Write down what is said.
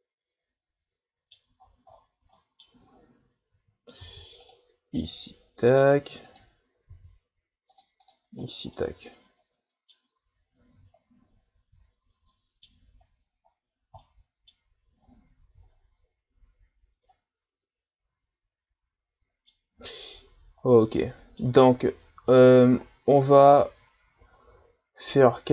Ici, tac. Ici, tac. Ok, donc on va faire